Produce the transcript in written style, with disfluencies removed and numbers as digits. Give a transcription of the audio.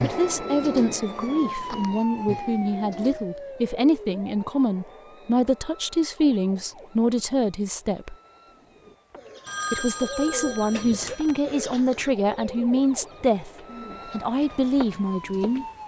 But this evidence of grief in one with whom he had little, if anything, in common, neither touched his feelings nor deterred his step. It was the face of one whose finger is on the trigger and who means death, and I believe my dream.